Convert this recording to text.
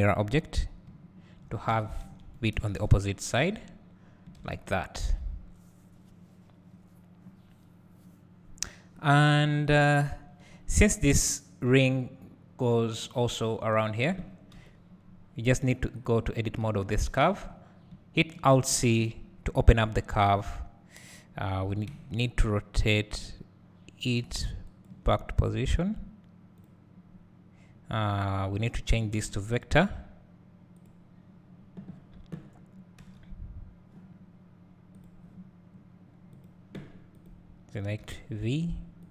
mirror object to have it on the opposite side like that. And since this ring goes also around here, you just need to go to edit mode of this curve, hit Alt-C to open up the curve. We need to rotate it back to position. We need to change this to vector. Select V,